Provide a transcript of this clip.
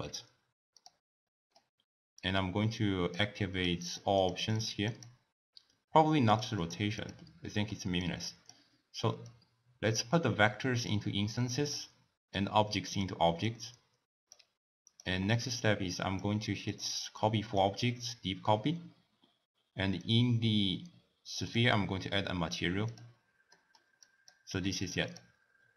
And I'm going to activate all options here. Probably not the rotation. I think it's meaningless. So let's put the vectors into instances and objects into objects. And next step is I'm going to hit copy for objects, deep copy. And in the sphere, I'm going to add a material. So this is it.